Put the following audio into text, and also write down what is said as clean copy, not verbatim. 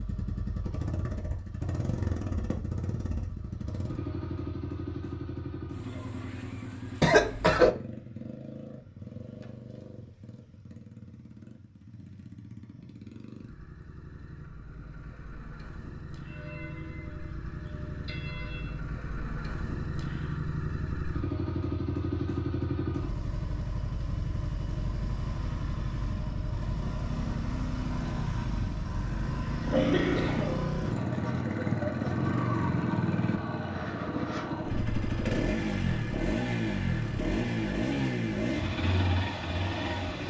(no speech)